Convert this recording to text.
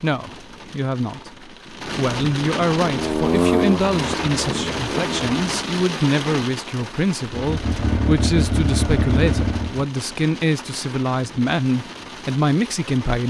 No, you have not. Well, you are right, for if you indulged in such reflections, you would never risk your principle, which is to the speculator what the skin is to civilized man, and my Mexican pie